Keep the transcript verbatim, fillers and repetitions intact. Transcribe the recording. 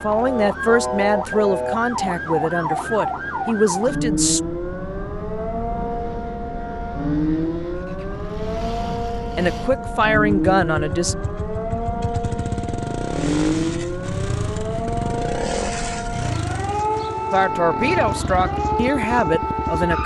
Following that first mad thrill of contact with it underfoot, he was lifted and a quick-firing gun on a dis- Our torpedo struck. Near habit of an